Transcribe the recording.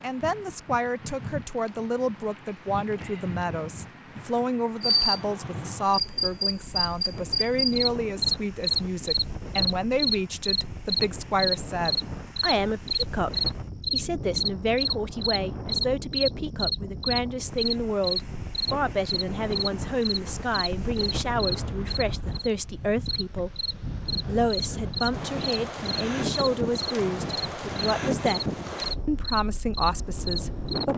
And then the squire took her toward the little brook that wandered through the meadows, flowing over the pebbles with a soft gurgling sound that was very nearly as sweet as music. And when they reached it, the big squire said, "I am a peacock." He said this in a very haughty way, as though to be a peacock were the grandest thing in the world, far better than having one's home in the sky and bringing showers to refresh the thirsty earth people. Lois had bumped her head and Amy's shoulder was bruised, but what was that? In promising auspices, the